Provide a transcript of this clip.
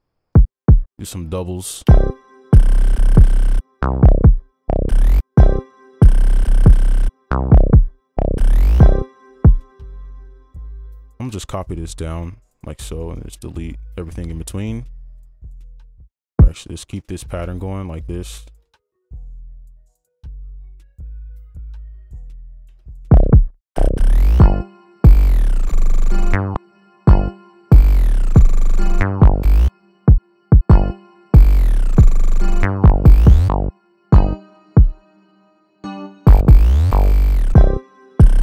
Do some doubles. I'm gonna just copy this down like so and just delete everything in between. Actually, just keep this pattern going like this.